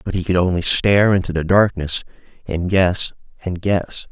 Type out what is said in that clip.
but he could only stare into the darkness and guess and guess.